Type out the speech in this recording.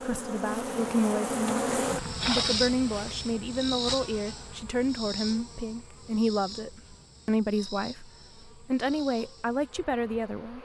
twisted about, looking away from him. But the burning blush made even the little ear she turned toward him pink, and he loved it. Anybody's wife. And anyway, I liked you better the other way.